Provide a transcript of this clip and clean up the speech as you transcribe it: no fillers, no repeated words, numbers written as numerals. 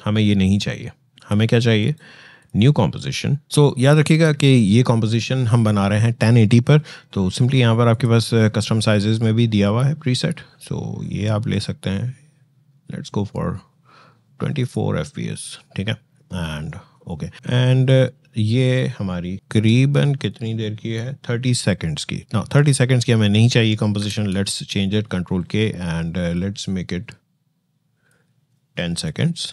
हमें ये नहीं चाहिए। हमें क्या चाहिए? New composition. सो याद रखिएगा कि ये कॉम्पोजिशन हम बना रहे हैं 1080 पर, तो सिंपली यहाँ पर आपके पास कस्टम साइजेस में भी दिया हुआ है प्रीसेट। सो ये आप ले सकते हैं। लेट्स गो फॉर 24 FPS, ठीक है, एंड ओके। एंड ये हमारी करीबन कितनी देर की है? 30 सेकेंड्स की। ना 30 सेकेंड्स की हमें नहीं चाहिए composition. Let's change it, Ctrl K, and let's make it 10 seconds.